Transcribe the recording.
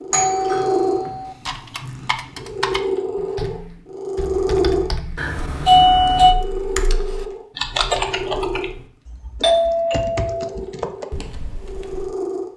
(no speech)